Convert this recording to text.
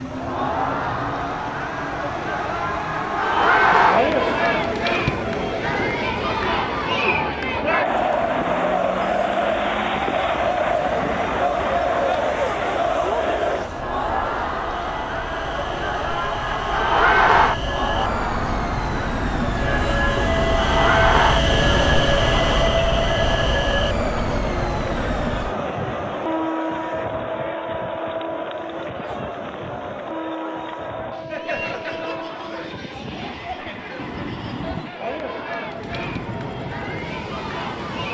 (no speech)